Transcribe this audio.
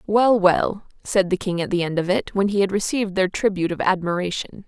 "Well, well," said the king at the end of it, when he had received their tribute of admiration.